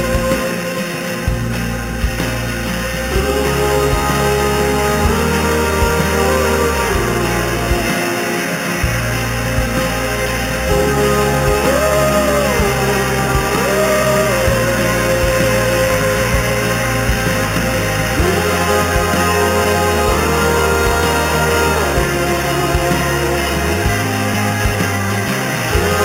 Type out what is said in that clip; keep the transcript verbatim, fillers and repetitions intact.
(no speech)